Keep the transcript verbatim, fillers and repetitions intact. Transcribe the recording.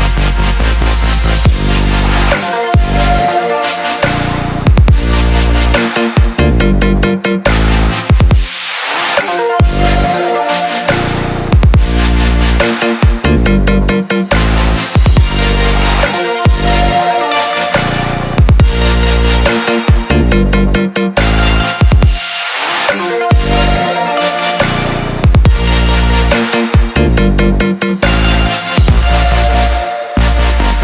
(no speech)